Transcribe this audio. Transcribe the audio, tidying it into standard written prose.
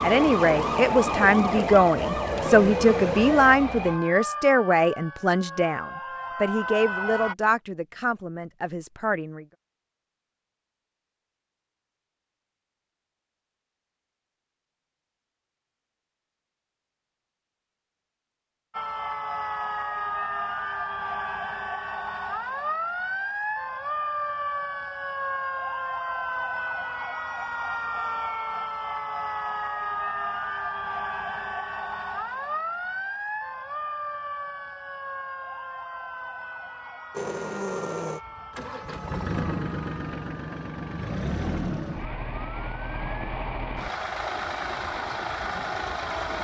At any rate, it was time to be going, so he took a beeline for the nearest stairway and plunged down. But he gave the little doctor the compliment of his parting regard.